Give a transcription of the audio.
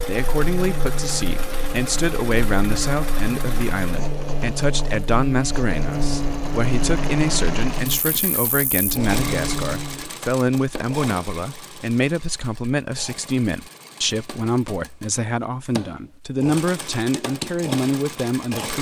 They accordingly put to sea, and stood away round the south end of the island, and touched at Don Mascarenas, where he took in a surgeon, and stretching over again to Madagascar, fell in with Ambonavola, and made up his complement of 60 men. The ship went on board, as they had often done, to the number of 10, and carried money with them under